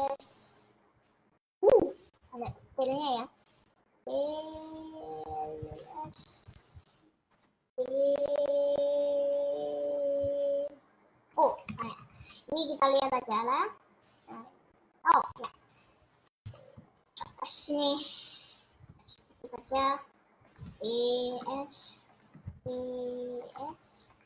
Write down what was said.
ada kodenya ya. Ini kita lihat aja lah. Oh ya, sini kita baca PS